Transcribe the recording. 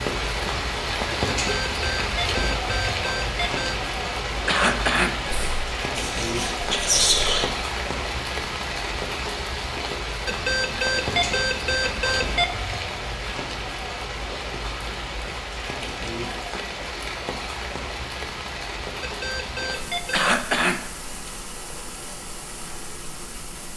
(no speech)